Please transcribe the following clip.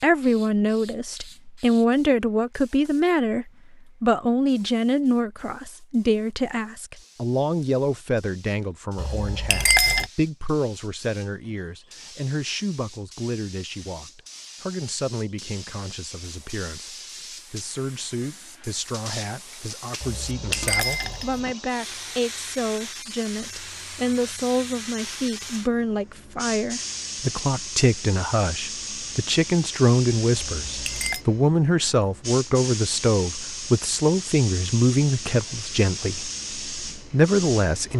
Everyone noticed and wondered what could be the matter, but only Janet Norcross dared to ask. A long yellow feather dangled from her orange hat. Big pearls were set in her ears, and her shoe buckles glittered as she walked. Huggins suddenly became conscious of his appearance. His serge suit, his straw hat, his awkward seat in the saddle. But my back ached so, Janet, and the soles of my feet burned like fire. The clock ticked in a hush. The chickens droned in whispers. The woman herself worked over the stove, with slow fingers moving the kettles gently. Nevertheless,